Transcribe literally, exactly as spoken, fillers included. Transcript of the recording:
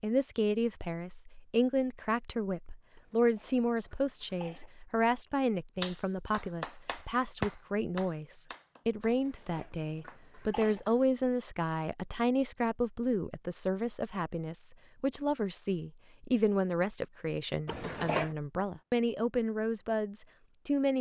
In this gaiety of Paris, England cracked her whip. Lord Seymour's postchaise, harassed by a nickname from the populace, passed with great noise. It rained that day, but there is always in the sky a tiny scrap of blue at the service of happiness, which lovers see, even when the rest of creation is under an umbrella. Many open rosebuds, too many